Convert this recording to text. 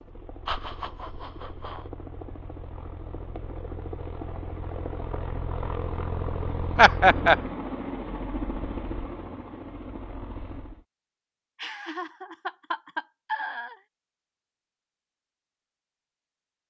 (no speech)